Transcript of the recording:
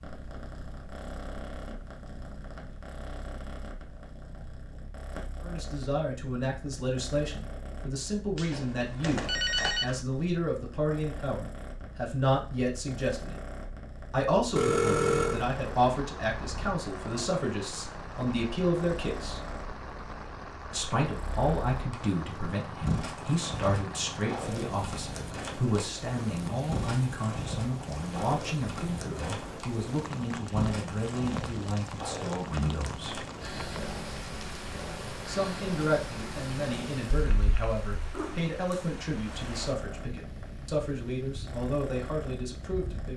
Earnest desire to enact this legislation for the simple reason that you, as the leader of the party in power, have not yet suggested it. I also informed you that I had offered to act as counsel for the suffragists on the appeal of their case. In spite of all I could do to prevent him, he started straight for the officer, who was standing all unconscious on the corner watching a pretty girl who was looking into one of the brilliantly lighted stall windows. Some indirectly and many inadvertently, however, paid eloquent tribute to the suffrage picket. Suffrage leaders, although they hardly disapproved of